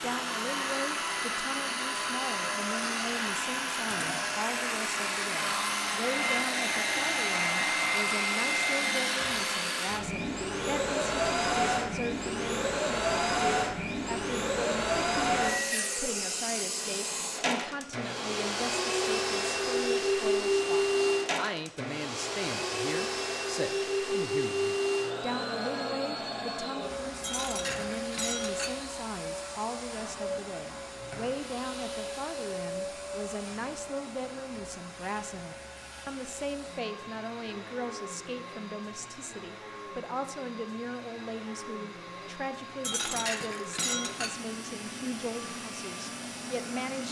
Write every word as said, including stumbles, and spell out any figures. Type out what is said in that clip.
Down the little road, the tunnel grew smaller and then remained the same size all the rest of the way. Way down at the farther end was a nice little building with some grass in it. That institution served the men of people after devoting fifty years to putting aside escape and continentally invest the state with spoiled oil stock. I ain't the man to stand it, here. Say, let me hear you. Down a little way, the tunnel grew smaller and then remained the same size all the rest of the way. Way down at the farther end was a nice little bedroom with some grass in it. On the same faith not only in girls' escape from domesticity, but also in demure old ladies who, tragically deprived of esteemed husbands in huge old houses, yet managed